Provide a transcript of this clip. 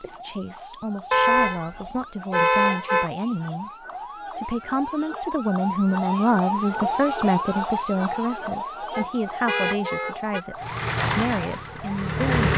This chaste, almost shy love was not devoid of gallantry by any means. To pay compliments to the woman whom a man loves is the first method of bestowing caresses, and he is half audacious who tries it. Marius, in very